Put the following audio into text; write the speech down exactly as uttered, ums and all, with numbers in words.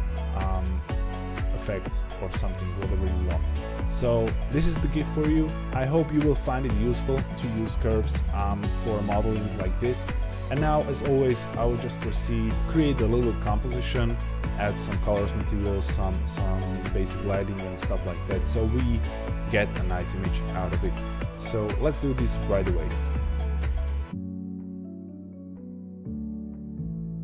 um, effects or something, whatever you want. So this is the gift for you. I hope you will find it useful to use curves um, for modeling like this. And now, as always, I will just proceed, create a little composition, add some colors, materials, some, some basic lighting and stuff like that, so we get a nice image out of it. So let's do this right away.